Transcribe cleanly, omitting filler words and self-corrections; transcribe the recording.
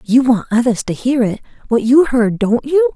You want others to hear it, what you heard, don't you?